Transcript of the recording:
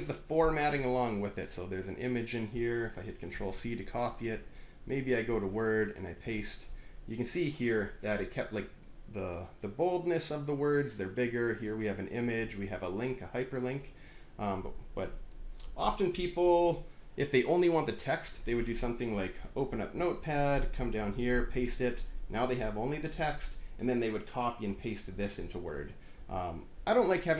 the formatting along with it. So there's an image in here. If I hit Control-C to copy it, maybe I go to Word and I paste. You can see here that it kept like the boldness of the words. They're bigger. Here we have an image. We have a link, a hyperlink. But often people, if they only want the text, they would do something like open up Notepad, come down here, paste it. Now they have only the text, and then they would copy and paste this into Word. I don't like having